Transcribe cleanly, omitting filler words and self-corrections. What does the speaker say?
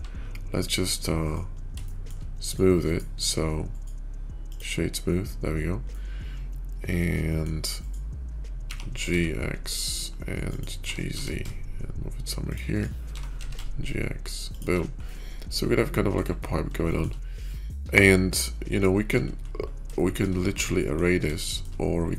Let's just smooth it. So shade smooth, there we go. And GX and GZ, and move it somewhere here. GX, boom. So we're gonna have kind of like a pipe going on, and you know we can literally array this, or we